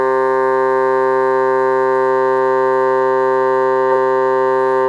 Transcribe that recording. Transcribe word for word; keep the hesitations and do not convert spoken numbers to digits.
(no speech)